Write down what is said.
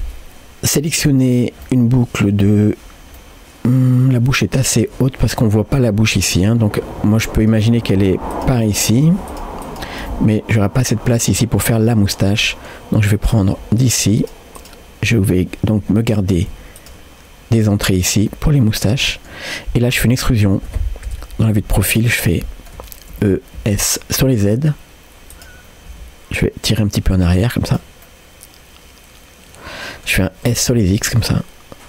sélectionner une boucle de... la bouche est assez haute parce qu'on voit pas la bouche ici, hein. Donc moi je peux imaginer qu'elle est par ici, mais j'aurai pas cette place ici pour faire la moustache. Donc je vais prendre d'ici, je vais donc me garder des entrées ici pour les moustaches, et là je fais une extrusion dans la vue de profil, je fais ES sur les Z, je vais tirer un petit peu en arrière comme ça, je fais un S sur les X comme ça,